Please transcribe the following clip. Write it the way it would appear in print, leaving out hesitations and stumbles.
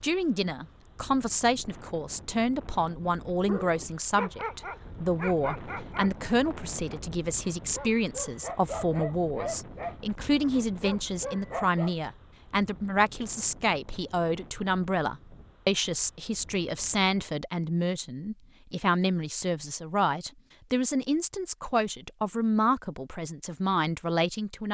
During dinner, conversation, of course, turned upon one all-engrossing subject, the war, and the Colonel proceeded to give us his experiences of former wars, including his adventures in the Crimea and the miraculous escape he owed to an umbrella. The gracious history of Sandford and Merton, if our memory serves us aright, there is an instance quoted of remarkable presence of mind relating to an